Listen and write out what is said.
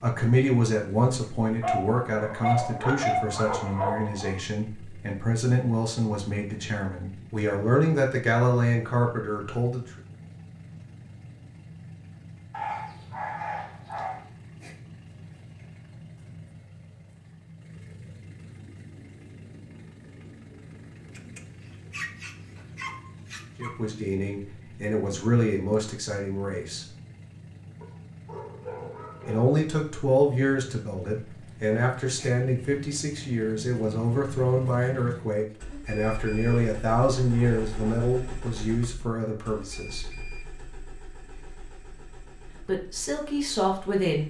A committee was at once appointed to work out a constitution for such an organization, and President Wilson was made the chairman. We are learning that the Galilean carpenter told the truth. Was gaining, and it was really a most exciting race. It only took 12 years to build it, and after standing 56 years, it was overthrown by an earthquake, and after nearly 1,000 years, the metal was used for other purposes. But silky soft within,